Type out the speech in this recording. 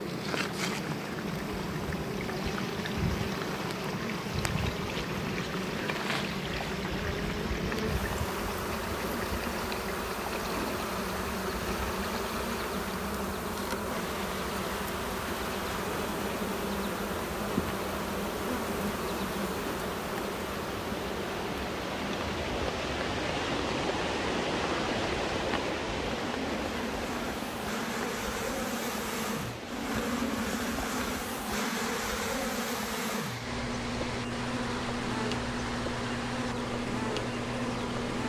(no speech)